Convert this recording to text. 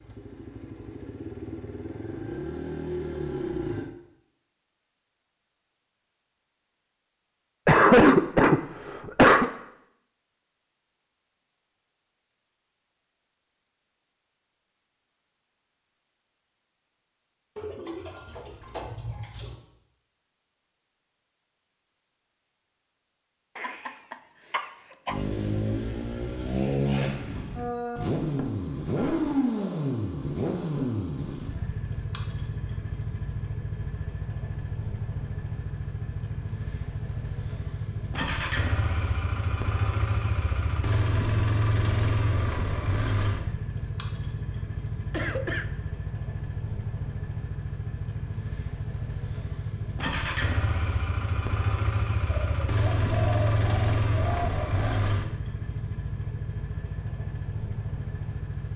(no speech)